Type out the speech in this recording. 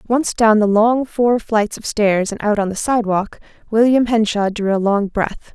Once down the long 4 flights of stairs and out on the sidewalk, William Henshaw drew a long breath.